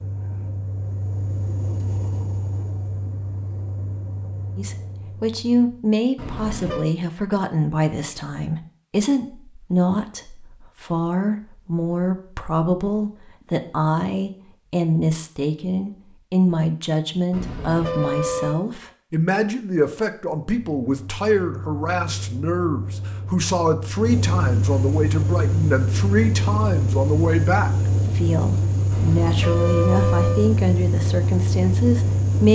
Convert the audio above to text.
Which you may possibly have forgotten by this time. Is it not far more probable that I am mistaken in my judgment of myself? Imagine the effect on people with tired, harassed nerves who saw it 3 times on the way to Brighton and 3 times on the way back. Feel naturally enough, I think, under the circumstances.